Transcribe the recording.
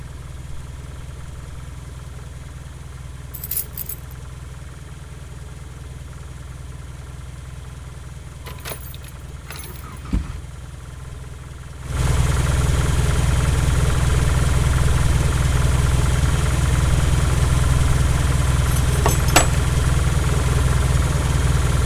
(no speech)